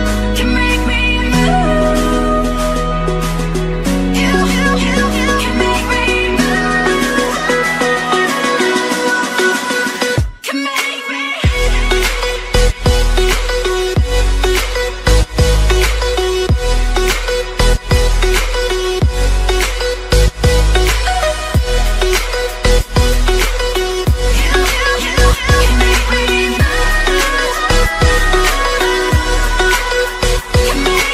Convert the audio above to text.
(no speech)